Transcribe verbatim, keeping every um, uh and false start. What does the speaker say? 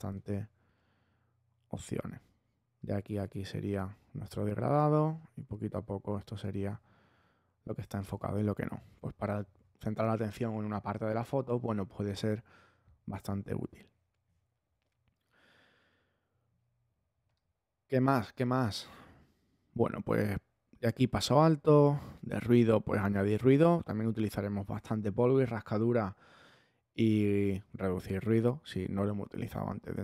bastantes opciones. De aquí a aquí sería nuestro degradado y poquito a poco esto sería lo que está enfocado y lo que no. Pues para centrar la atención en una parte de la foto, bueno, puede ser bastante útil. ¿Qué más? ¿Qué más? Bueno, pues de aquí paso alto, de ruido, pues añadir ruido. También utilizaremos bastante polvo y rascadura y reducir ruido, si no lo hemos utilizado antes de